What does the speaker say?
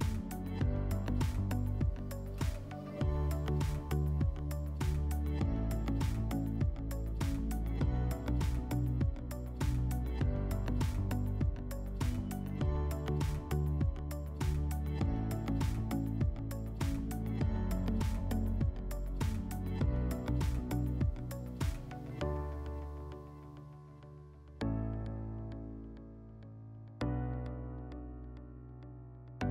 (no speech)